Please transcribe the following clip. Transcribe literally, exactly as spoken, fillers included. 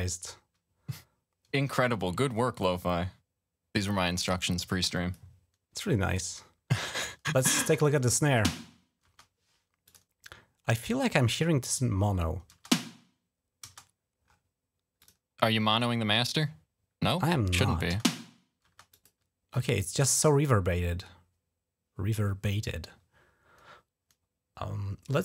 Incredible. Good work, Lo-Fi. These were my instructions pre-stream. It's really nice. Let's take a look at the snare. I feel like I'm hearing this in mono. Are you monoing the master? No? I am Shouldn't not. be. Okay, it's just so reverberated. Reverberated. Um, let's